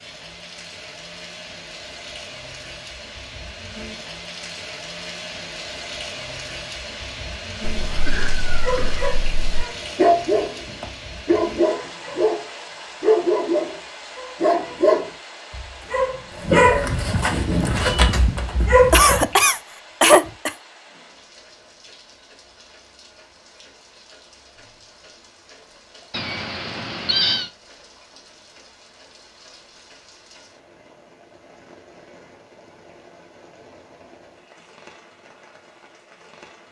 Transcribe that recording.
(no speech)